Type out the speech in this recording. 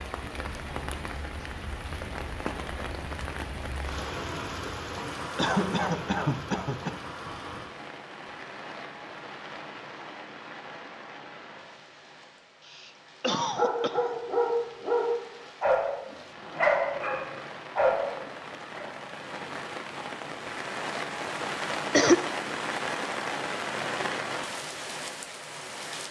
(no speech)